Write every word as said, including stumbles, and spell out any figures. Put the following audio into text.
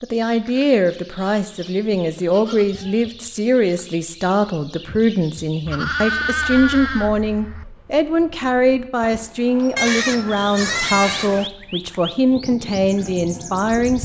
But the idea of the price of living as the Orgreaves lived seriously startled the prudence in him. A stringent morning, Edwin carried by a string a little round parcel which for him contained the inspiring